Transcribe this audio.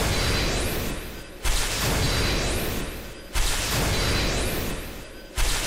(no speech)